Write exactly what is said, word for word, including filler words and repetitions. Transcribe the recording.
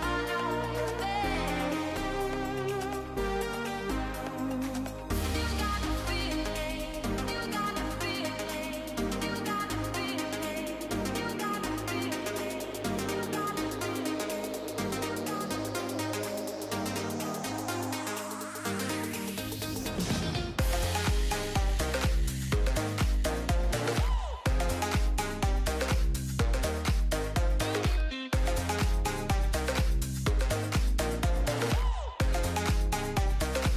(no speech)